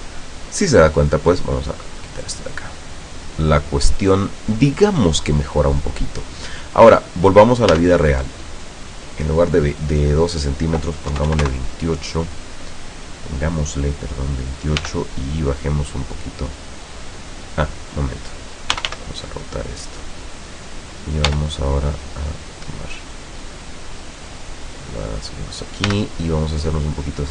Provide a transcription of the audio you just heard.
Si se da cuenta, pues vamos a quitar esto de acá. La cuestión, digamos que mejora un poquito. Ahora, volvamos a la vida real. En lugar de 12 centímetros, pongámosle 28. Pongámosle, perdón, 28 y bajemos un poquito. Momento. Vamos a rotar esto. Y vamos ahora a tomar. Vamos aquí y vamos a hacernos un poquito de